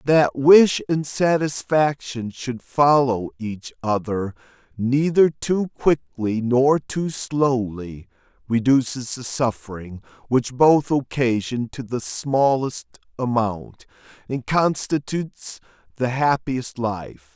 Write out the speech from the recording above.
that wish and satisfaction should follow each other, neither too quickly nor too slowly, reduces the suffering which both occasion to the smallest amount, and constitutes the happiest life.